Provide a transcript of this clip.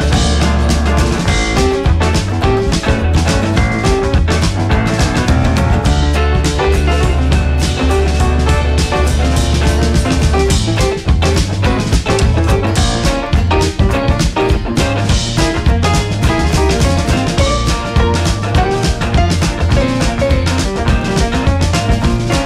(no speech)